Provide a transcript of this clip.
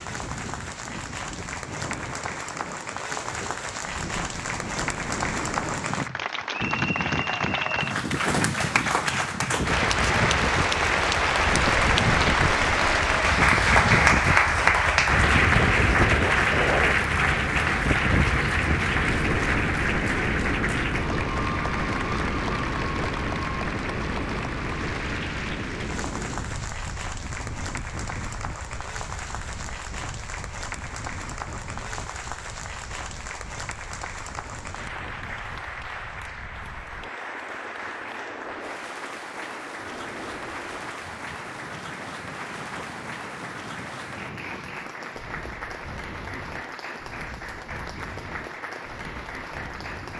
(no speech)